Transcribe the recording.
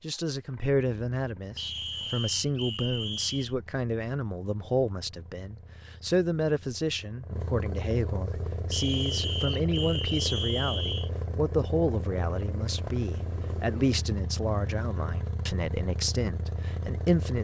just as a comparative anatomist, from a single bone, sees what kind of animal the whole must have been, so the metaphysician, according to Hegel, sees, from any one piece of reality, what the whole of reality must be, at least in its large outline, infinite in extent, and infinite